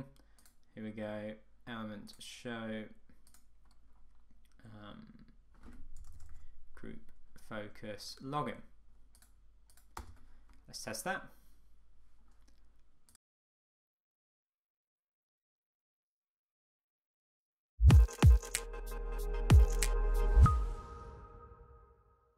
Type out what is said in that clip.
Here we go, element show, group focus login. Let's test that.